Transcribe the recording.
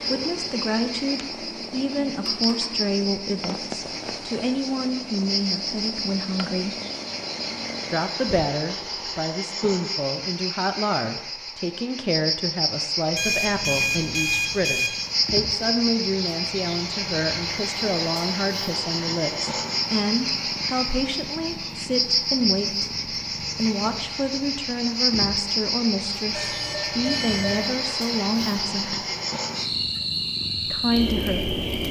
Witness the gratitude even a poor stray will evince to anyone who may have fed it when hungry. Drop the batter by the spoonful into hot lard, taking care to have a slice of apple in each fritter. Fate suddenly drew Nancy Ellen to her and kissed her a long, hard kiss on the lips. And how patiently sit and wait and watch for the return of her master or mistress, be they never so long absent. Kind to her,